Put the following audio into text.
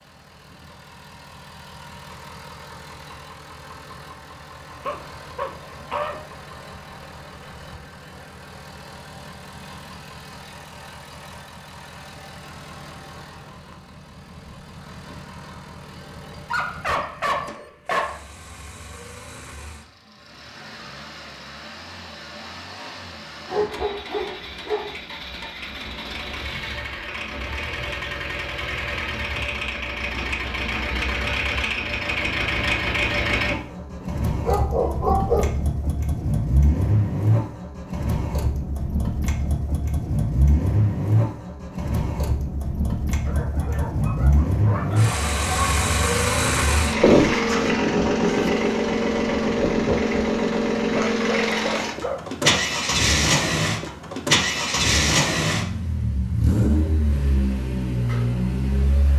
(no speech)